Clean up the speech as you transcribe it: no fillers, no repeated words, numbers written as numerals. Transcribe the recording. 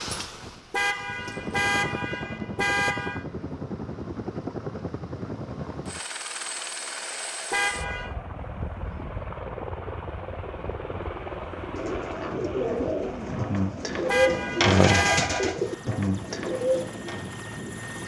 Vale.